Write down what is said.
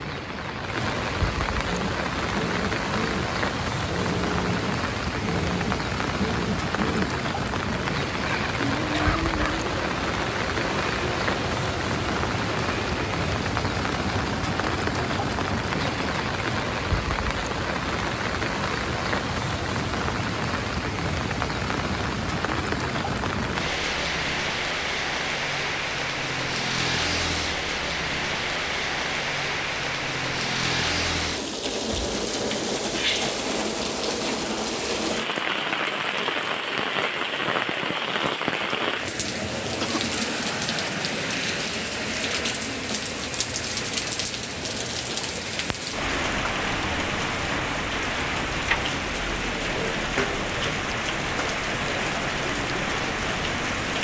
(no speech)